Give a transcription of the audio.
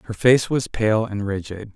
Her face was pale and rigid,